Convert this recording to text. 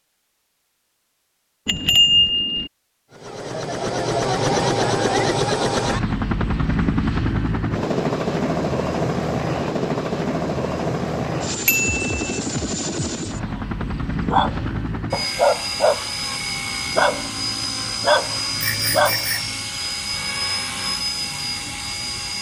(no speech)